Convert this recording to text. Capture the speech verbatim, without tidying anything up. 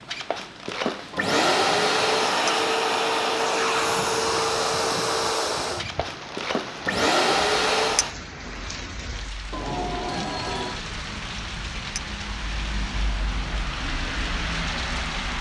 (no speech)